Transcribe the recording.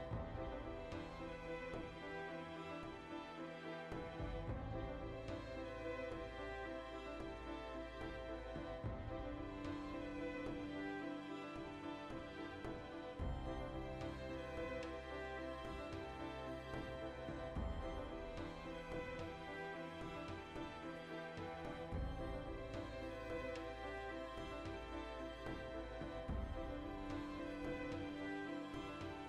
(no speech)